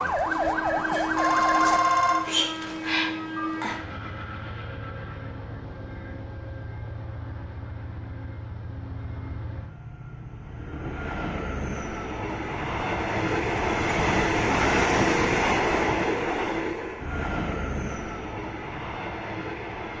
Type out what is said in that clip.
(no speech)